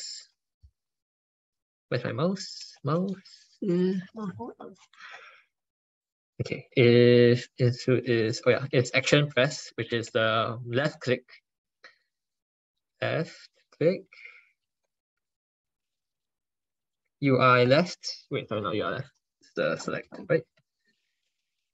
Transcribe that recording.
Where's my mouse? Okay, it's action press, which is the left click, UI left. Wait, sorry, not UI left. It's the select, right?